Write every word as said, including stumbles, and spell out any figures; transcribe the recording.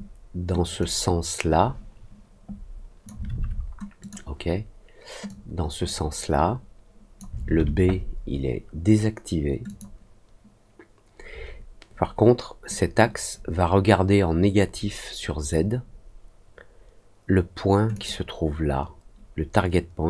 dans ce sens-là. Ok, dans ce sens-là, le B, il est désactivé. Par contre, cet axe va regarder en négatif sur Z le point qui se trouve là, le target point.